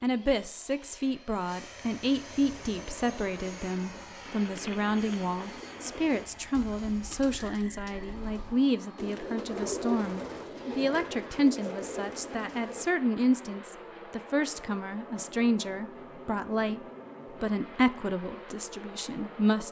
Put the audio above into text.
An abyss 6 feet broad and 8 feet deep separated them from the surrounding wall. Spirits trembled in social anxiety like leaves at the approach of a storm. The electric tension was such that at certain instants the first comer, a stranger, brought light, but an equitable distribution must